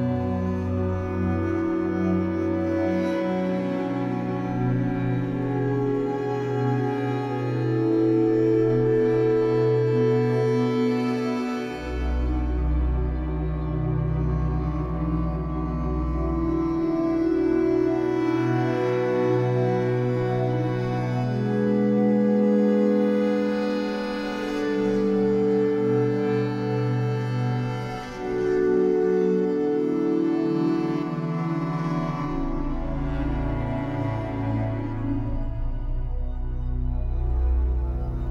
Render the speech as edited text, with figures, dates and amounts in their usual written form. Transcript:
(no speech)